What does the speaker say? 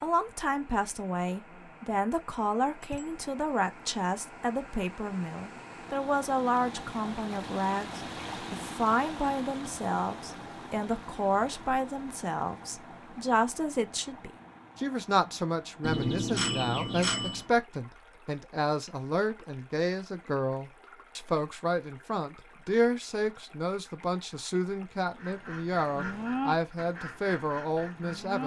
A long time passed away. Then the caller came into the rag chest at the paper mill. There was a large company of rags, the fine by themselves, and the coarse by themselves, just as it should be. She was not so much reminiscent now as expectant, and as alert and gay as a girl. Folks right in front. Dear sakes knows the bunch of soothing catnip and yarrow I've had to favor old Miss Evans.